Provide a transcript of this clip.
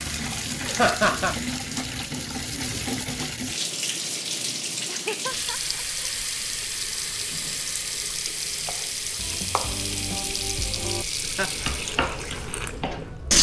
(no speech)